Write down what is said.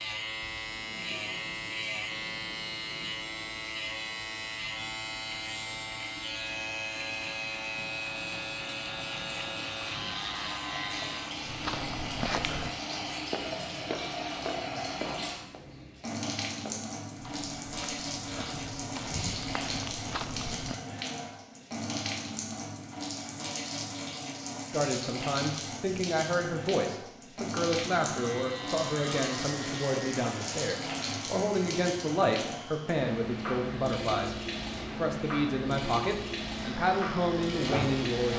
Started sometimes, thinking I heard her voice, her girlish laughter, or saw her again coming toward me down the stairs, or holding against the light her fan with its golden butterflies. Thrust the beads into my pocket, and paddled home in the waning glory